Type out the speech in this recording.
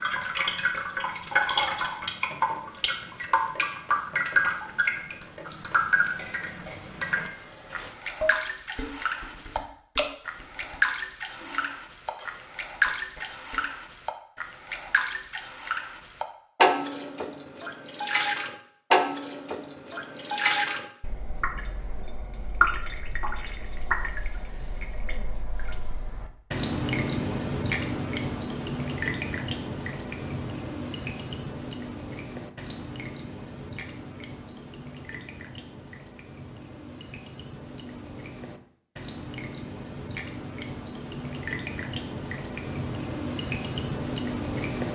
(no speech)